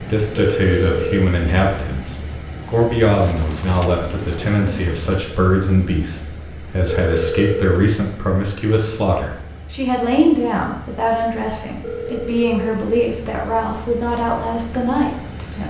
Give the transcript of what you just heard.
destitute of human inhabitants. Gourbi Island was now left to the tenancy of such birds and beasts as had escaped their recent promiscuous slaughter. She had lain down without undressing, it being her belief that Ralph would not outlast the night.